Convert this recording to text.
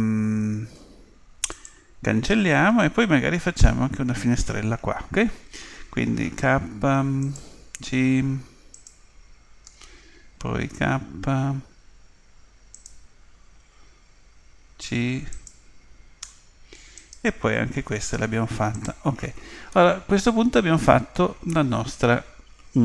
cancelliamo e poi magari facciamo anche una finestrella qua, ok? Quindi K, C, poi K, C, e poi anche questa l'abbiamo fatta, ok. Allora a questo punto abbiamo fatto la nostra